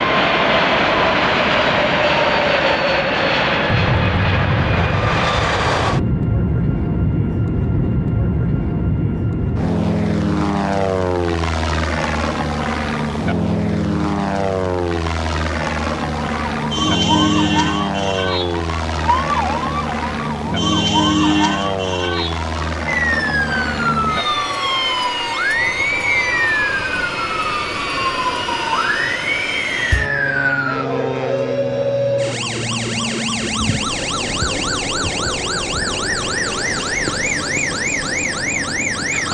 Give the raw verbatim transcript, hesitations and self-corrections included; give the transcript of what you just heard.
(no speech)